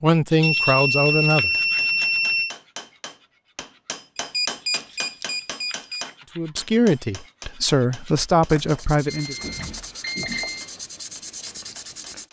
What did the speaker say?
One thing crowds out another. To obscurity. Sir, the stoppage of private industry.